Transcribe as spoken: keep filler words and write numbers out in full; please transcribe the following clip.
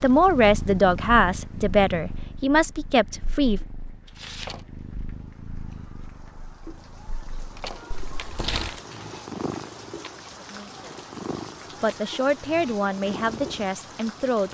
The more rest the dog has, the better. He must be kept free. But a short-haired one may have the chest and throat